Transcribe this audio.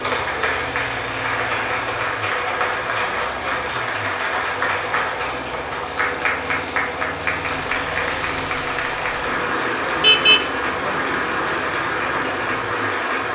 (no speech)